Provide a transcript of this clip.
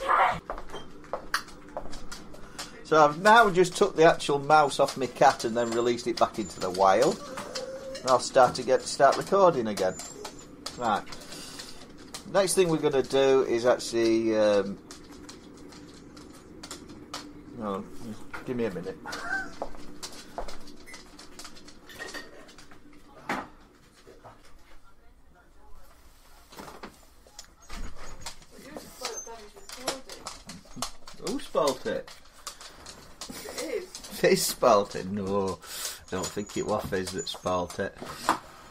So I've now just took the actual mouse off my cat and then released it back into the wild. And I'll start recording again. Right. Next thing we're going to do is actually... give me a minute. Who spelt it? It is. It is spelt it? No, I don't think it was Fizz that spelt it.